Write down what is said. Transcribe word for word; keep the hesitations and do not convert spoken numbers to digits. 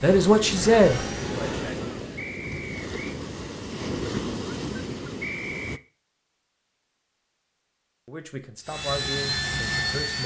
That is what she said. Which we can stop arguing.